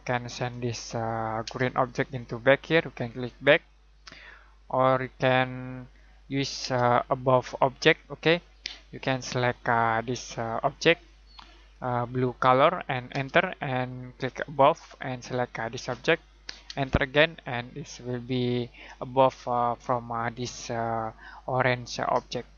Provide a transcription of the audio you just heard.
can send this green object into back here. You can click back, or you can use above object. Okay, you can select this object, blue color, and enter, and click above and select this object, enter again, and this will be above from this orange object.